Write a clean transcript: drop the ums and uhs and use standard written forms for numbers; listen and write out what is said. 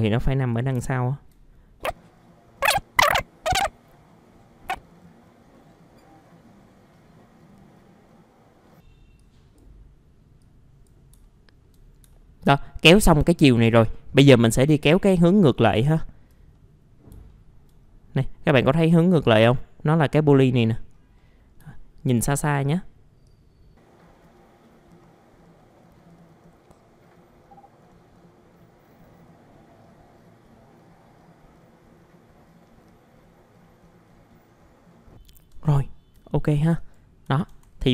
thì nó phải nằm ở đằng sau. Đó, kéo xong cái chiều này rồi. Bây giờ mình sẽ đi kéo cái hướng ngược lại ha. Này, các bạn có thấy hướng ngược lại không? Nó là cái pulley này nè. Nhìn xa xa nhé. Rồi, ok ha. Đó, thì